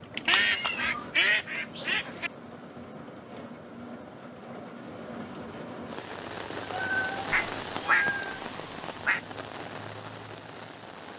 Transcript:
(no speech)